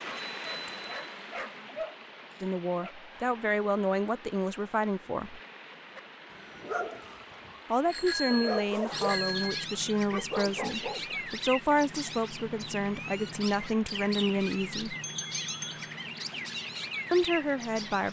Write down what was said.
in the war, without very well knowing what the English were fighting for. All that concerned me lay in the hollow in which the schooner was frozen, but so far as the slopes were concerned, I could see nothing to render me uneasy. I welcomed her head by